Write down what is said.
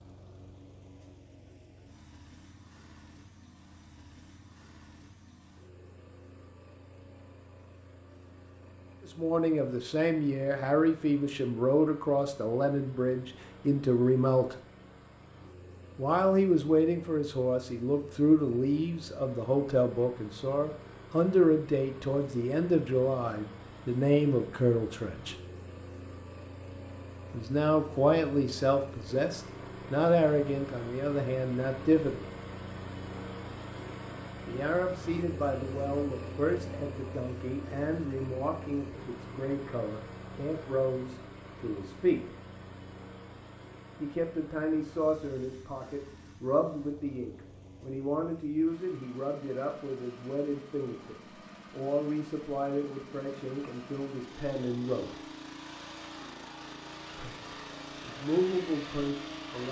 This morning of the same year, Harry Feversham rode across the Lennon Bridge into Riumelt. While he was waiting for his horse, he looked through the leaves of the hotel book and saw under a date towards the end of July the name of Colonel Trench. He was now quietly self-possessed, not arrogant, on the other hand not diffident. The Arab seated by the well looked first at the donkey and, remarking its grey colour, half rose to his feet. He kept a tiny saucer in his pocket, rubbed with the ink. When he wanted to use it, he rubbed it up with his wetted fingertips, or resupplied it with fresh ink and filled his pen and wrote. His movable print